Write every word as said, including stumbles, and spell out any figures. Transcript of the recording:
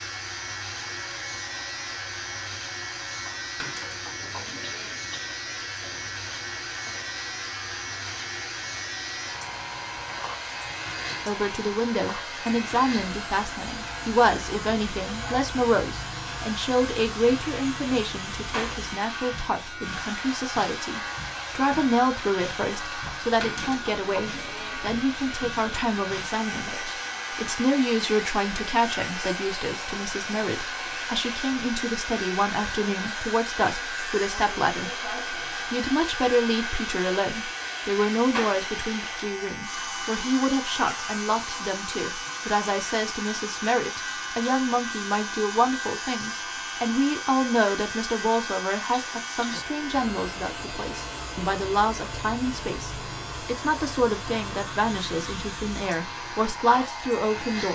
Over to the window and examined the fastening. He was, if anything, less morose, and showed a greater inclination to take his natural part in country society. "Drive a nail through it first, so that it can't get away. Then we can take our time over examining it." "It's no use your trying to catch him," said Eustace to Missus Merrit, as she came into the study one afternoon towards dusk with a step-ladder. "You'd much better leave Peter alone." There were no doors between the three rooms, or he would have shut and locked them too. "But as I says to Missus Merrit, a young monkey might do wonderful things, and we all know that Mister Bolsover has had some strange animals about the place, and by the laws of time and space, it's not the sort of thing that vanishes into thin air or slides through open doors.